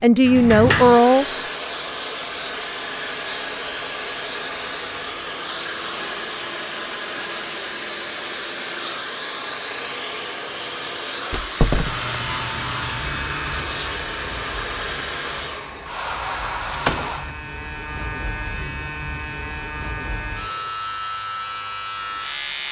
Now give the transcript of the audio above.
And do you know Earl?